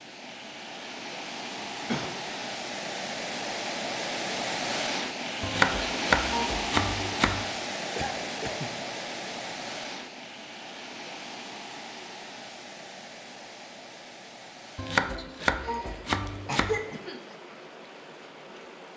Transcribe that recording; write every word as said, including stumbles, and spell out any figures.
(no speech)